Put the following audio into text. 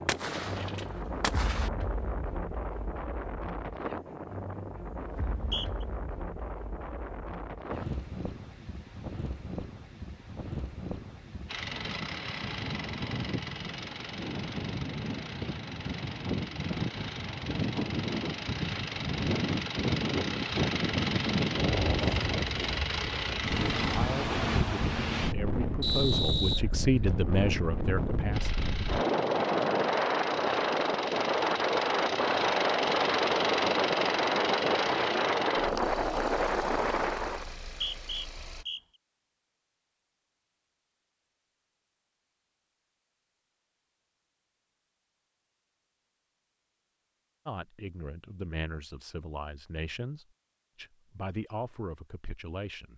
Pile only refused every proposal which exceeded the measure of their capacity. Not ignorant of the manners of civilized nations, by the offer of a capitulation,